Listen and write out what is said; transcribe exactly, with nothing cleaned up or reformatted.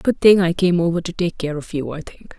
Good thing I came over to take care of you, I think.